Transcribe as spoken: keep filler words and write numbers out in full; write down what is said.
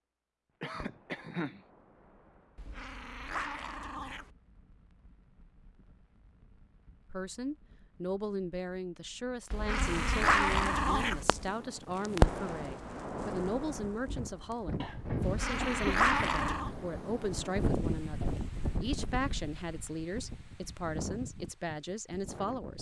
Person, noble in bearing, the surest lance in tilting air, and the stoutest arm in the foray. For the nobles and merchants of Holland, four centuries and a half ago, were at open strife with one another. Each faction had its leaders, its partisans, its badges, and its followers.